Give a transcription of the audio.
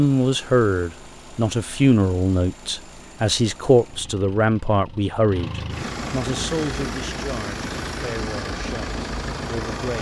was heard, not a funeral note, as his corpse to the rampart we hurried. Not a soldier discharged his farewell shot, or the grave